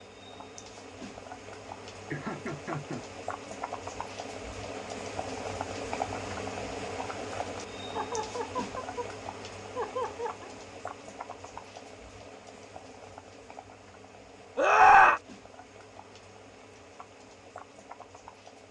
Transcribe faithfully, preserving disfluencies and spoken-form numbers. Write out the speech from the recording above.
(no speech)